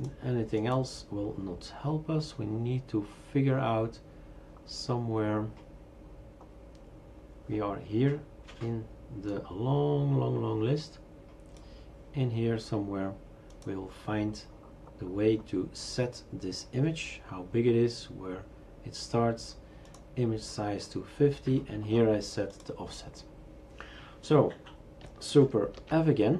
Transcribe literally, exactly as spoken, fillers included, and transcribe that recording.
Anything else will not help us. We need to figure out somewhere. We are here in the long, long, long list. In here somewhere we will find the way to set this image, how big it is, where it starts, image size to fifty, and here I set the offset. So super F again,